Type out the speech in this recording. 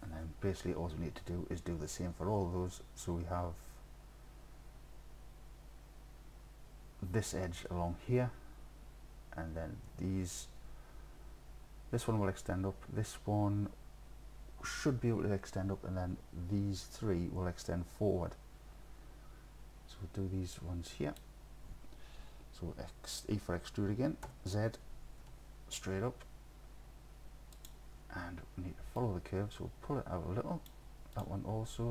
and then basically all we need to do is do the same for all of those. So we have this edge along here, and then this one will extend up, this one should be able to extend up, and then these three will extend forward. So we'll do these ones here. So E for extrude again, Z straight up, and we need to follow the curve, so we'll pull it out a little. That one also